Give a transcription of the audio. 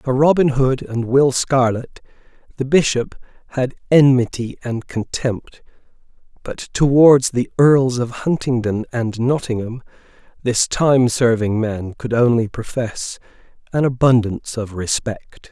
For Robin Hood and Will Scarlet, the bishop had enmity and contempt, but towards the Earls of Huntingdon and Nottingham, this time-serving man could only profess an abundance of respect.